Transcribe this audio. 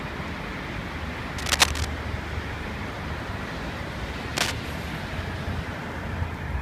(no speech)